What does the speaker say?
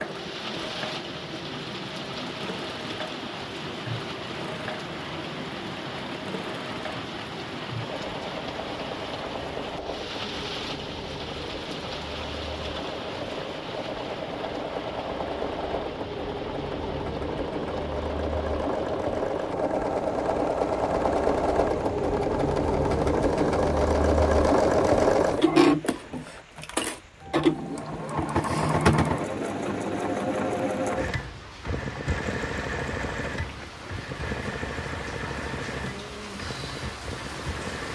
(no speech)